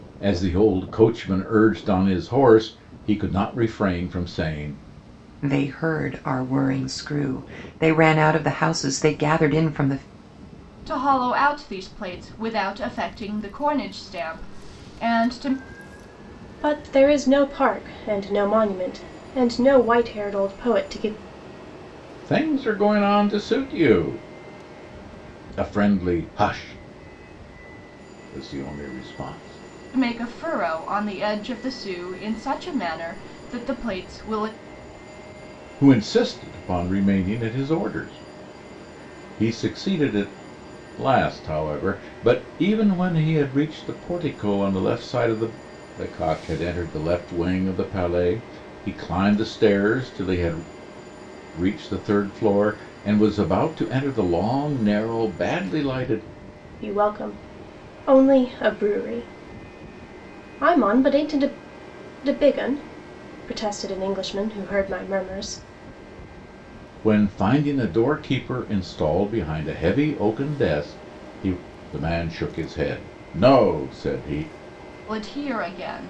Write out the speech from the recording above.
As the old coachman urged on his horse, he could not refrain from saying, "They heard our whirring screw. They ran out of the houses. They gathered in from the to hollow out these plates without affecting the coinage stamp, and to... But there is no park, and no monument, and no white-haired old poet to give... Things are going on to suit you." A friendly hush was the only response. To make a furrow on the edge of the Sioux in such a manner that the plates will... Who insisted upon remaining at his orders. He succeeded at last, however, but even when he had reached the portico on the left side of the Lecoq had entered the left wing of the Palais. He climbed the stairs till he had reached the 3rd floor, and was about to enter the long, narrow, badly lighted... Be welcome. Only a brewery. I'm on, but ain't it a big un? Protested an Englishman who heard my murmurs. When, finding a doorkeeper installed behind a heavy oaken desk, the man shook his head. "No," said he. "Will it here again?"